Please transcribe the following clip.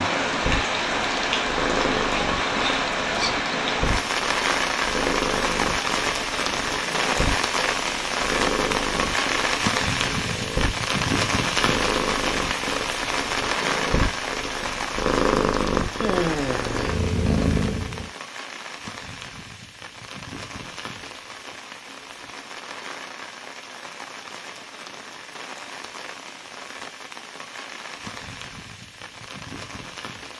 (no speech)